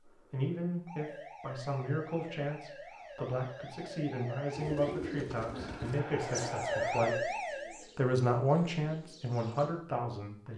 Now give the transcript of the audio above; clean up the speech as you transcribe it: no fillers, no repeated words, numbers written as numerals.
And even if, by some miracle of chance, the black could succeed in rising above the treetops and make a successful flight, there was not one chance in 100,000 that